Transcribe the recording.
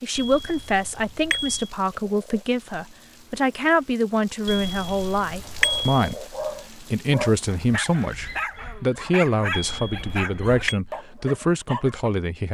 If she will confess, I think Mr. Parker will forgive her, but I cannot be the one to ruin her whole life. Mine. It interested him so much that he allowed this hobby to give a direction to the first complete holiday he had.